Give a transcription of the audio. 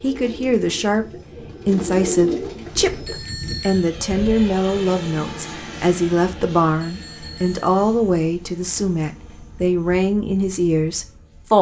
He could hear the sharp, incisive chip and the tender, mellow love notes as he left the barn, and all the way to the sumac they rang in his ears.